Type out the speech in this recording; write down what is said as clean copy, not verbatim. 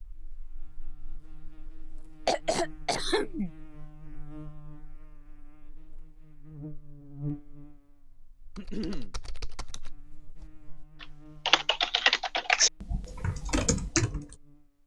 (no speech)